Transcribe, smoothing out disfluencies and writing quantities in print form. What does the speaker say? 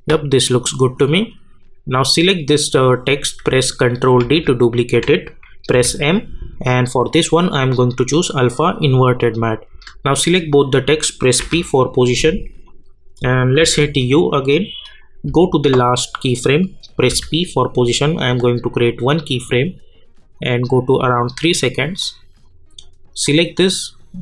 Yep, this looks good to me. Now select this text, press Ctrl D to duplicate it, press M, and for this one I am going to choose alpha inverted matte. Now select both the text, press P for position, and let's hit U again. Go to the last keyframe, press P for position. I am going to create one keyframe and go to around 3 seconds. Select this,